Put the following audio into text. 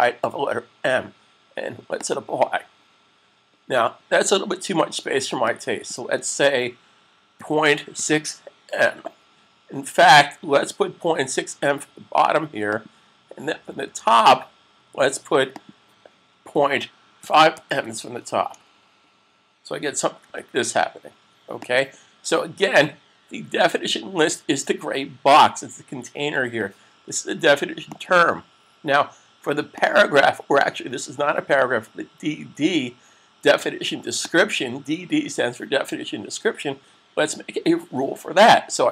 side of the letter M and let's hit apply. Now, that's a little bit too much space for my taste, so let's say 0.6m. In fact, let's put 0.6m for the bottom here, and then from the top, let's put 0.5m's from the top. So I get something like this happening, okay? So again, the definition list is the gray box. It's the container here. This is the definition term. Now, for the paragraph, or actually this is not a paragraph, the DD, definition description, DD stands for definition description, let's make a rule for that. So